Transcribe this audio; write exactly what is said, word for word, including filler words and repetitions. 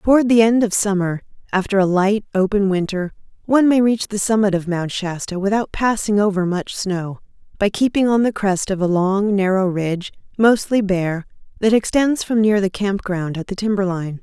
Toward the end of summer, after a light, open winter, one may reach the summit of Mount Shasta without passing over much snow, by keeping on the crest of a long, narrow ridge, mostly bare, that extends from near the campground at the timberline.